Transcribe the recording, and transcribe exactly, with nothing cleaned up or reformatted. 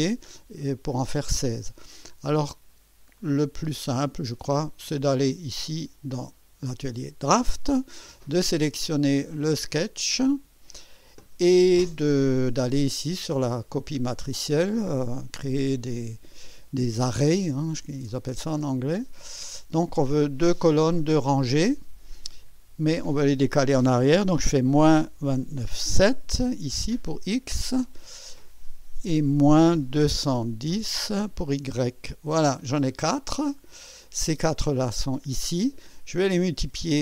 et pour en faire seize. Alors le plus simple, je crois, c'est d'aller ici dans l'atelier Draft, de sélectionner le sketch et d'aller ici sur la copie matricielle, euh, créer des, des arrays, hein, ils appellent ça en anglais. Donc on veut deux colonnes, deux rangées, mais on va les décaler en arrière. Donc je fais moins vingt-neuf virgule sept ici pour X et moins deux cent dix pour Y. Voilà, j'en ai quatre. Ces quatre là sont ici. Je vais les multiplier